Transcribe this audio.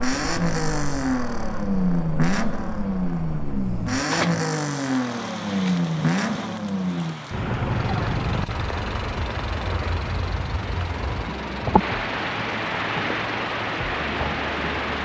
(no speech)